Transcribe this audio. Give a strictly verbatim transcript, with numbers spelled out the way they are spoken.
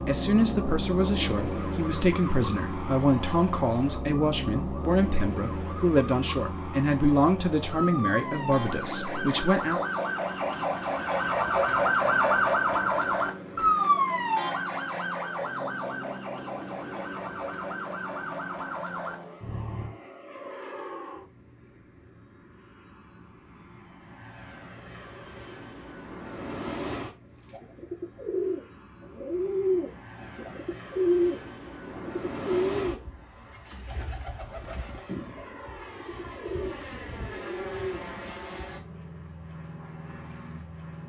As soon as the purser was ashore, he was taken prisoner by one Tom Collins, a Welshman born in Pembroke, who lived on shore, and had belonged to the charming Mary of Barbados, which went out